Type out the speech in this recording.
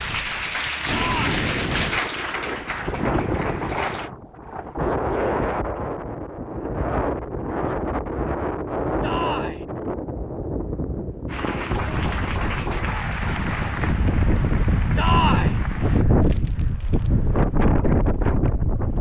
Die!